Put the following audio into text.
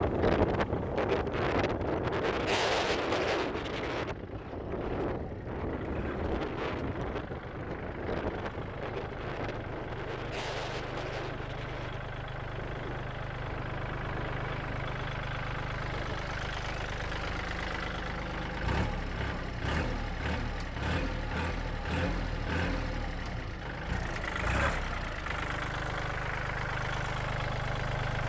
(no speech)